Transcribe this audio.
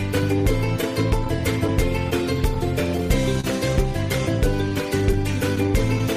(no speech)